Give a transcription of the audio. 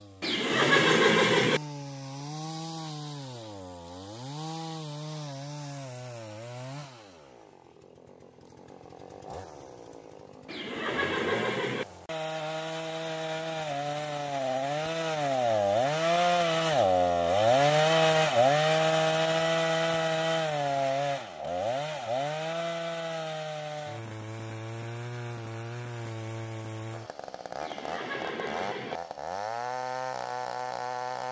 (no speech)